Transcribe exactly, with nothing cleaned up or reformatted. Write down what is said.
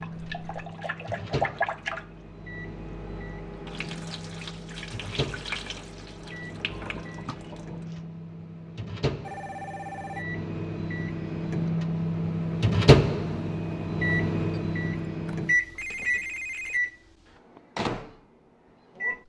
(no speech)